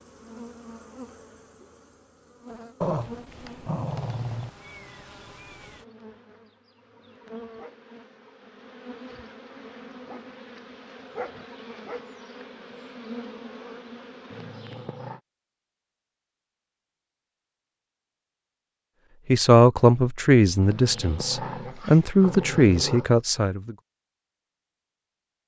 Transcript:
He saw a clump of trees in the distance, and through the trees he caught sight of the